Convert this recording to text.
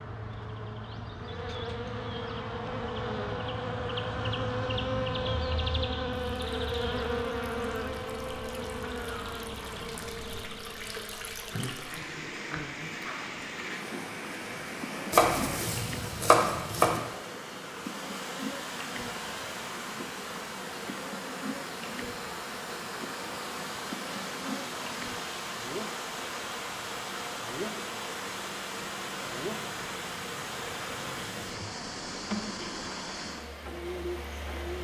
(no speech)